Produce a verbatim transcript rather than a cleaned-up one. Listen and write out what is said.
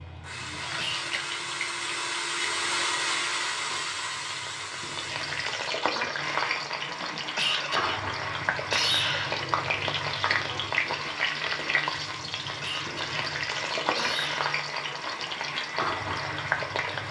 (no speech)